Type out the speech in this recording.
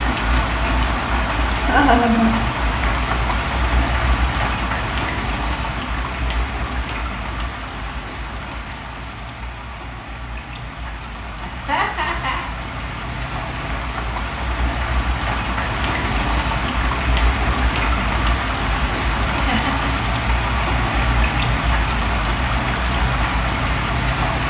(no speech)